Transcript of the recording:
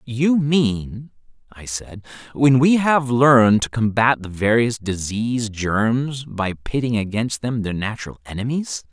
"You mean," I said, "when we have learned to combat the various disease germs by pitting against them their natural enemies?"